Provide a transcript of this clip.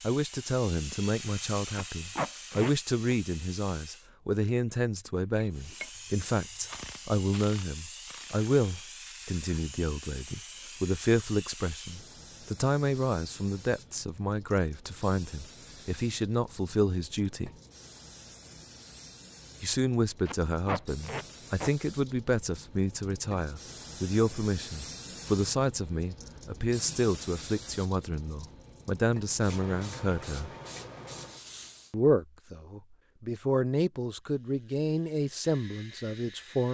I wish to tell him to make my child happy. I wish to read in his eyes whether he intends to obey me. In fact, I will know him. I will, continued the old lady, with a fearful expression, that I may rise from the depths of my grave to find him, if he should not fulfil his duty. She soon whispered to her husband, I think it would be better for me to retire, with your permission, for the sight of me appears still to afflict your mother-in-law. Madame de Saint-Méran heard her. Work, though, before Naples could regain a semblance of its former